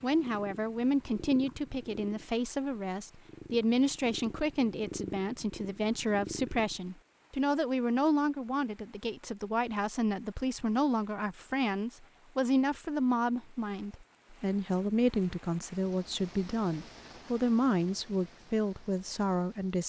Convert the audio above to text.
When, however, women continued to picket in the face of arrest, the administration quickened its advance into the venture of suppression. To know that we were no longer wanted at the gates of the White House and that the police were no longer our friends was enough for the mob mind. And held a meeting to consider what should be done, for their minds were filled with sorrow and despair.